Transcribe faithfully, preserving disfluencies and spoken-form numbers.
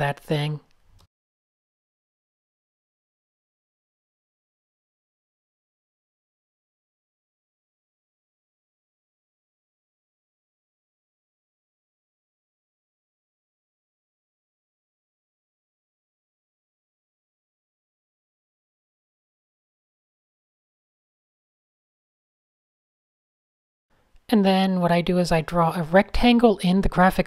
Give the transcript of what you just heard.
that thing. And then what I do is I draw a rectangle in the graphic